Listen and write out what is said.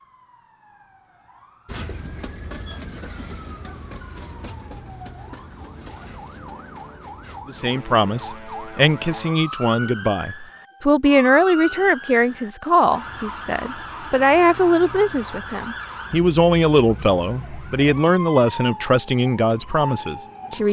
The same promise, and kissing each one goodbye. "'Twill be an early return of Carrington's call," he said, "but I have a little business with him." He was only a little fellow, but he had learned the lesson of trusting in God's promises.